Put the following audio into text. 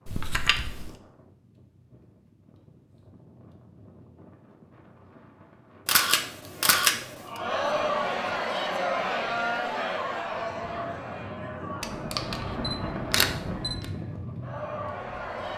(no speech)